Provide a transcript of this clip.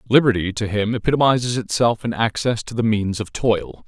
Liberty, to him, epitomizes itself in access to the means of toil.